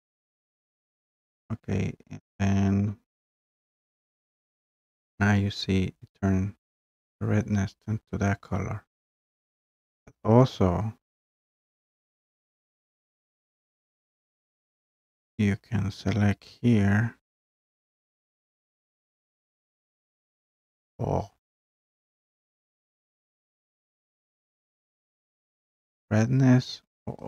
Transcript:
Okay, and then now you see it turn the redness into that color. But also, you can select here. Oh, redness